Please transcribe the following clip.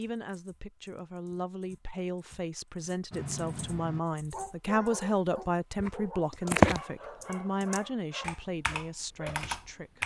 Even as the picture of her lovely, pale face presented itself to my mind, the cab was held up by a temporary block in traffic, and my imagination played me a strange trick.